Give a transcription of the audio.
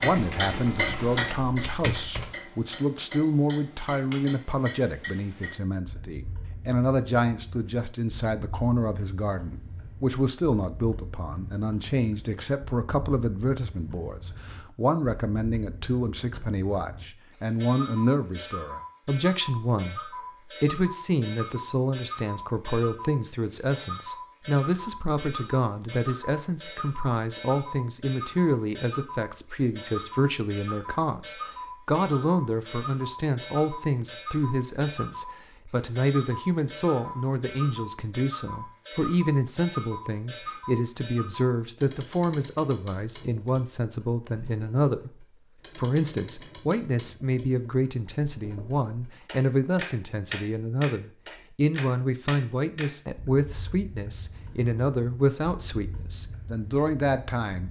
One that happened destroyed Tom's house, which looked still more retiring and apologetic beneath its immensity, and another giant stood just inside the corner of his garden, which was still not built upon and unchanged except for a couple of advertisement boards, one recommending a 2- and 6-penny watch, and one a nerve restorer. Objection 1. It would seem that the soul understands corporeal things through its essence. Now this is proper to God, that his essence comprise all things immaterially as effects pre-exist virtually in their cause. God alone therefore understands all things through his essence, but neither the human soul nor the angels can do so. For even in sensible things, it is to be observed that the form is otherwise in one sensible than in another. For instance, whiteness may be of great intensity in one, and of a less intensity in another. In one we find whiteness with sweetness, in another without sweetness. And during that time,